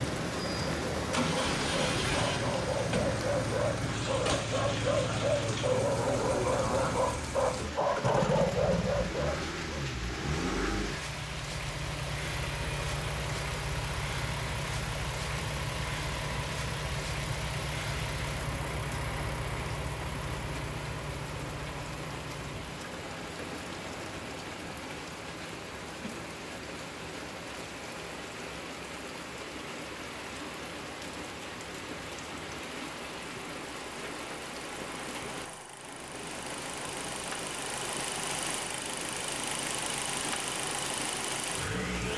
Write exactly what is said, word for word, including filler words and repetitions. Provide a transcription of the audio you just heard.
(no speech)